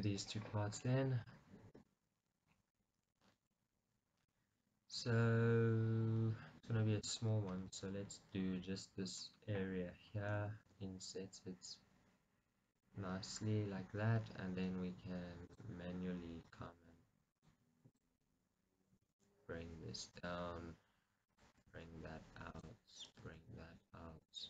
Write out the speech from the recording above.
these two parts in. So it's going to be a small one, so let's do just this area here, inset it nicely like that, and then we can manually come and bring this down, bring that out, bring that out.